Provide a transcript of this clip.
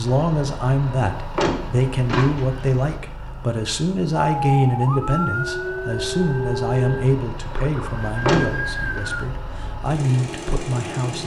As long as I'm that, they can do what they like. But as soon as I gain an independence, as soon as I am able to pay for my meals, he whispered, I mean to put my house